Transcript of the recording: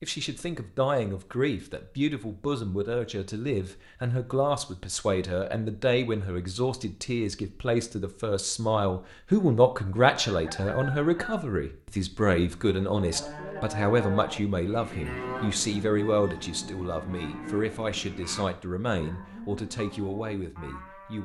If she should think of dying of grief, that beautiful bosom would urge her to live, and her glass would persuade her, and the day when her exhausted tears give place to the first smile, who will not congratulate her on her recovery? It is brave, good, and honest, but however much you may love him, you see very well that you still love me, for if I should decide to remain, or to take you away with me,